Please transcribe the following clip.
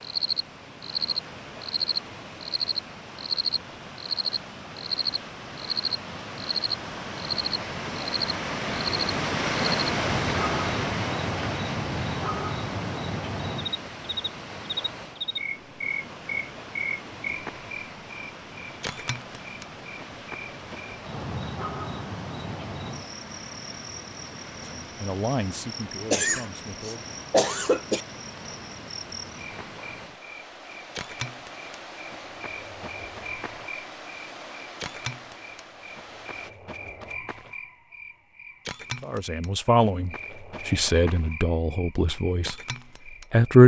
And a line seeking to oil some, Smith. Tarzan was following, she said in a dull, hopeless voice. After